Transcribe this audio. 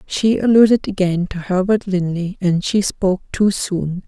She alluded again to Herbert Linley, and she spoke too soon.